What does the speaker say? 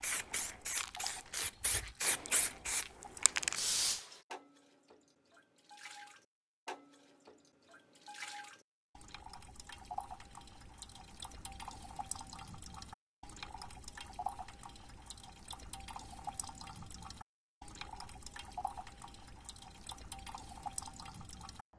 (no speech)